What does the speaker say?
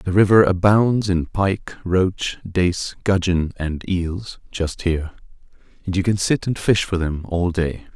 The river abounds in pike, roach, dace, gudgeon, and eels just here, and you can sit and fish for them all day.